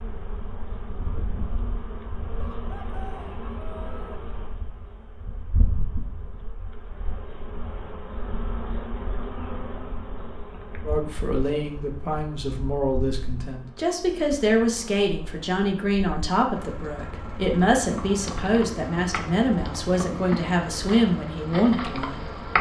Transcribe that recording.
For allaying the pangs of moral discontent. Just because there was skating for Johnny Green on top of the brook, it mustn't be supposed that Master Meadow Mouse wasn't going to have a swim when he wanted one.